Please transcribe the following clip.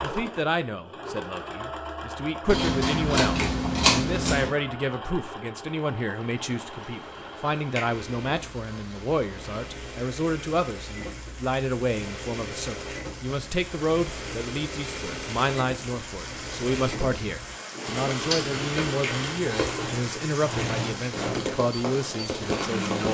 The feat that I know, said Loki, is to eat quicker than anyone else. In this I am ready to give a proof against anyone here who may choose to compete with me. Finding that I was no match for him in the warrior's art, I resorted to others and glided away in the form of a serpent. You must take the road that leads eastward. Mine lies northward, so we must part here. I did not enjoy their union more than a year, and it was interrupted by the events which caused Ulysses to the Trojan War.